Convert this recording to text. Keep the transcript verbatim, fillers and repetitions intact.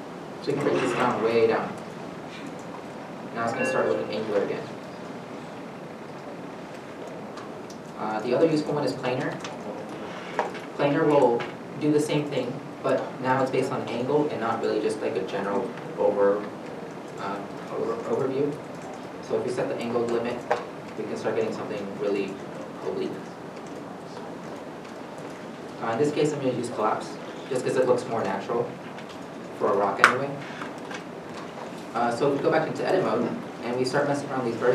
So we can break this down way down. Now it's going to start looking angular again. Uh, the other useful one is planar. Planar will do the same thing, but now it's based on angle and not really just like a general over, uh, over overview. So if we set the angle limit, we can start getting something really oblique. Uh, in this case, I'm going to use collapse, just because it looks more natural for a rock anyway. Uh, so if we go back into edit mode, and we start messing around these vertices,